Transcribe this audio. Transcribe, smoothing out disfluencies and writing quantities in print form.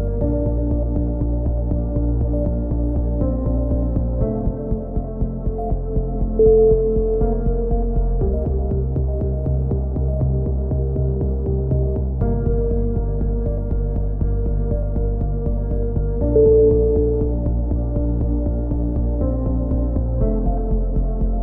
(no speech)